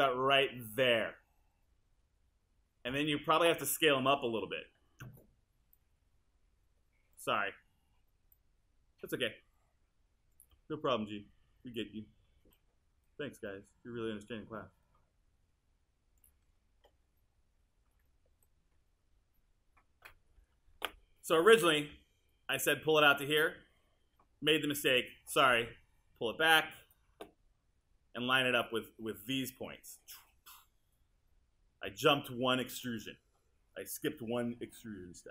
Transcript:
that right there. And then you probably have to scale them up a little bit. Sorry. That's okay. No problem, G. We get you. Thanks, guys. You're really understanding class. So originally, I said pull it out to here. Made the mistake. Sorry. Pull it back and line it up with these points. I jumped one extrusion. I skipped one extrusion step.